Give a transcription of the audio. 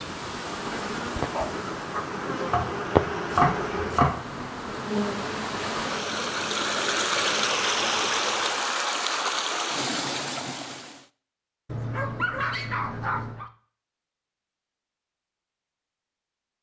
(no speech)